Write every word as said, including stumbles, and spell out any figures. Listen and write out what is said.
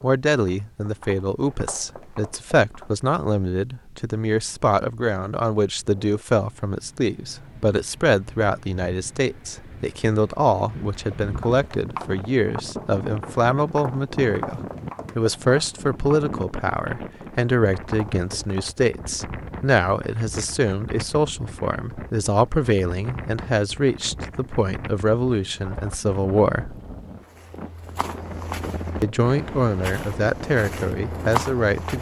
more deadly than the fatal Upas. Its effect was not limited to the mere spot of ground on which the dew fell from its leaves, but it spread throughout the United States. It kindled all which had been collected for years of inflammable material. It was first for political power and directed against new states. Now it has assumed a social form. It is all prevailing and has reached the point of revolution and civil war. The joint owner of that territory has the right to